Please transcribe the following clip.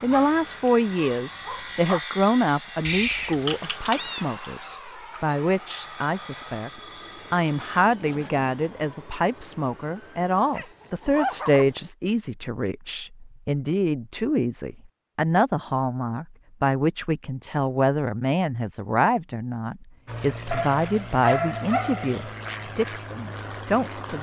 In the last 4 years, there has grown up a new school of pipe smokers, by which, I suspect, I am hardly regarded as a pipe smoker at all. The third stage is easy to reach, indeed too easy. Another hallmark by which we can tell whether a man has arrived or not is provided by the interview. Dixon, don't forget